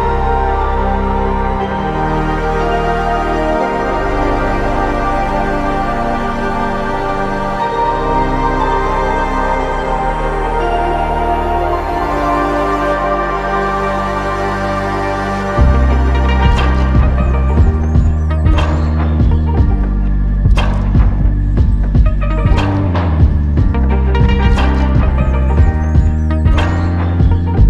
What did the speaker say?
(no speech)